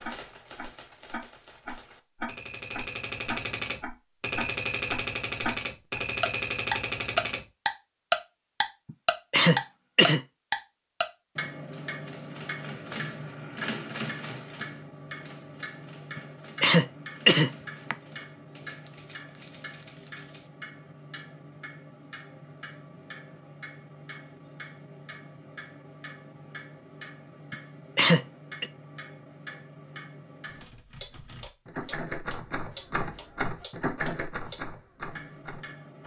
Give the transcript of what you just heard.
(no speech)